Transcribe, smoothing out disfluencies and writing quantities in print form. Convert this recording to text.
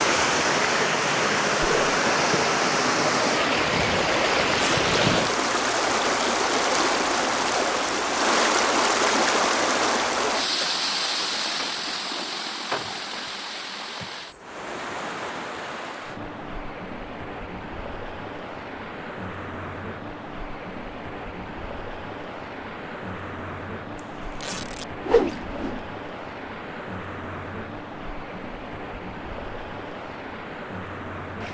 (no speech)